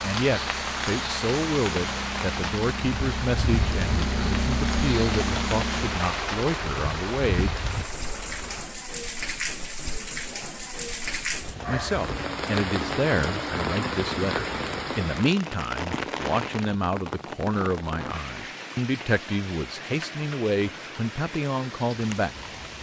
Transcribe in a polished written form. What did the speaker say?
And yet, fate so willed it that the doorkeeper's message and his permission to feel that the fox should not loiter on the way. Myself, and it is there I write this letter. In the meantime, watching them out of the corner of my eye, the detective was hastening away when Papillon called him back.